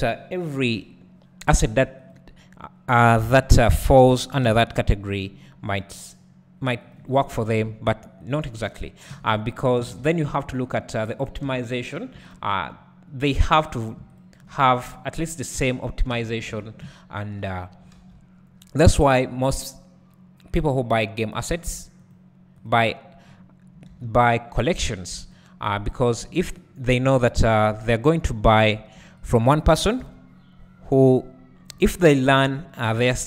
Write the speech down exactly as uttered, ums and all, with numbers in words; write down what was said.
uh, every asset that uh, that uh, falls under that category might might work for them, but not exactly, uh, because then you have to look at uh, the optimization. Uh, they have to have at least the same optimization, and uh, that's why most people who buy game assets buy buy collections, uh, because if they know that uh, they're going to buy from one person who, if they learn uh, their